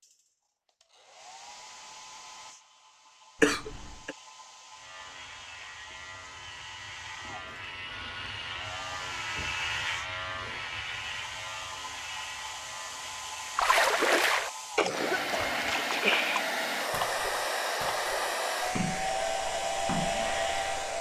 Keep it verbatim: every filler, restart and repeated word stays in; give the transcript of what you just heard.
(no speech)